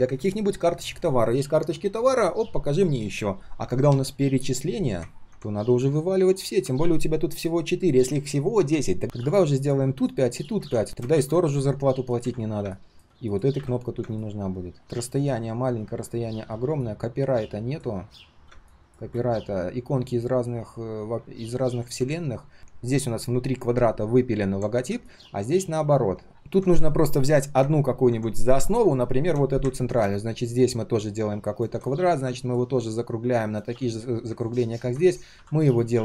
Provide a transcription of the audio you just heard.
Для каких-нибудь карточек товара. Есть карточки товара, оп, покажи мне еще. А когда у нас перечисление, то надо уже вываливать все. Тем более у тебя тут всего 4. Если их всего 10, так давай уже сделаем тут 5 и тут 5. Тогда и сторожу зарплату платить не надо. И вот эта кнопка тут не нужна будет. Расстояние маленькое, расстояние огромное. Копирайта нету. Копирайта, иконки из разных вселенных. Здесь у нас внутри квадрата выпилен логотип, а здесь наоборот. Тут нужно просто взять одну какую-нибудь за основу, например, вот эту центральную. Значит, здесь мы тоже делаем какой-то квадрат, значит, мы его тоже закругляем на такие же закругления, как здесь. Мы его делаем